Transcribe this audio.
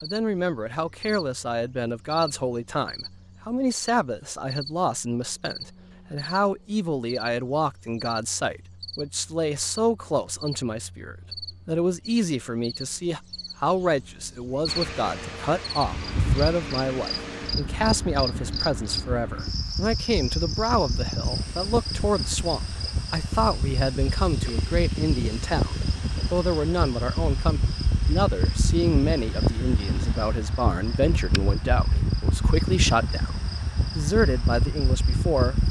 I then remembered how careless I had been of God's holy time, how many Sabbaths I had lost and misspent, and how evilly I had walked in God's sight, which lay so close unto my spirit, that it was easy for me to see how righteous it was with God to cut off the thread of my life, and cast me out of his presence forever. When I came to the brow of the hill that looked toward the swamp, I thought we had been come to a great Indian town, though there were none but our own company. Another, seeing many of the Indians about his barn, ventured and went down, but was quickly shot down. Deserted by the English before,